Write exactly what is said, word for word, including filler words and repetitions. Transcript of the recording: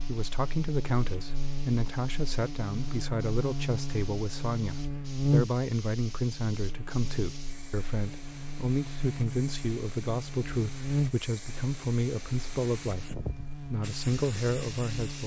He was talking to the Countess, and Natasha sat down beside a little chess table with Sonia, thereby inviting Prince Andrew to come too, dear friend, only to convince you of the gospel truth, which has become for me a principle of life. Not a single hair of our heads will